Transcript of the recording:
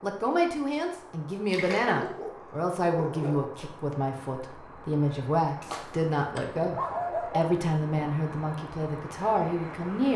Let go my 2 hands and give me a banana, or else I will give you a kick with my foot. The image of wax did not let go. Every time the man heard the monkey play the guitar, he would come near